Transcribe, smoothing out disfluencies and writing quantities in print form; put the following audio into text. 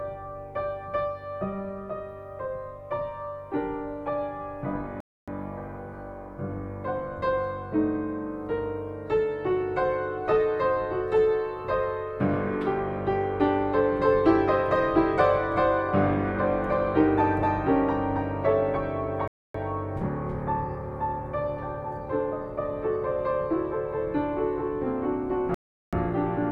(no speech)